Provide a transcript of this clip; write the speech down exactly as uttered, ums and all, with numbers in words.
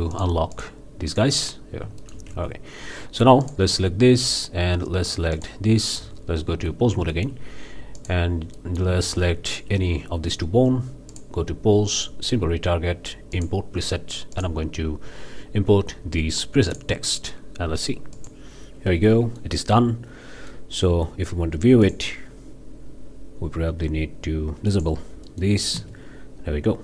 unlock these guys here. Okay, so now let's select this and let's select this. Let's go to pose mode again and let's select any of these two bone. Go to pose, simple retarget, import preset, and I'm going to import this preset text, and let's see. Here we go, it is done. So if we want to view it, we probably need to disable this. There we go.